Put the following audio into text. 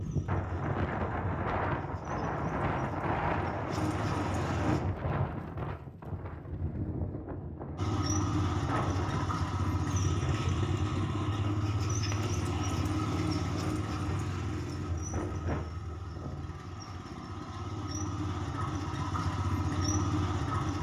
(no speech)